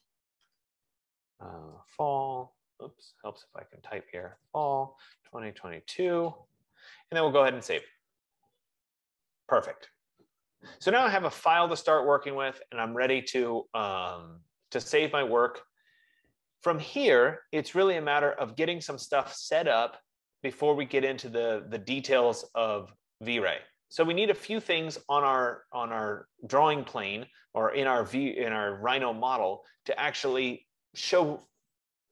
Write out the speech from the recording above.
fall, oops, helps if I can type here, fall 2022, and then we'll go ahead and save. Perfect. So now I have a file to start working with, and I'm ready to save my work. From here, it's really a matter of getting some stuff set up before we get into the details of V-Ray. So we need a few things on our drawing plane or in our Rhino model to actually show